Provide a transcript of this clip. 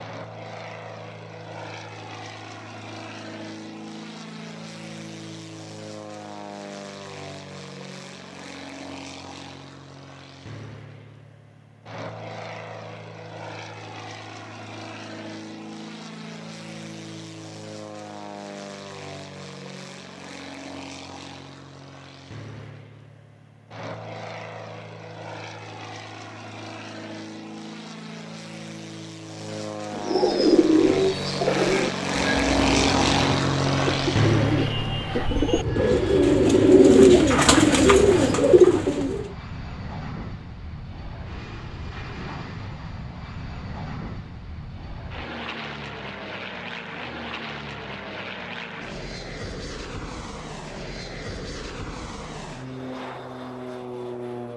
(no speech)